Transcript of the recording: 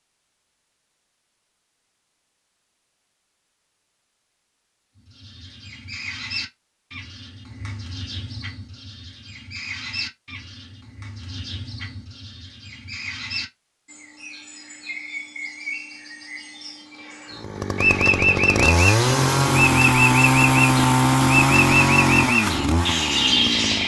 (no speech)